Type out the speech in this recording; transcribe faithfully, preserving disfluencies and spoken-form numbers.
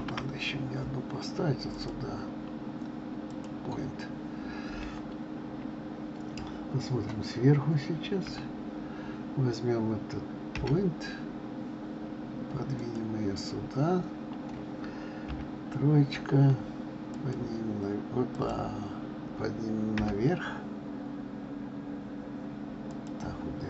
Надо еще мне одну поставить отсюда. Point. Посмотрим сверху сейчас. Возьмем этот point. Подвинем ее сюда. Троечка. Поднимем, на... Опа. Поднимем наверх. Так, где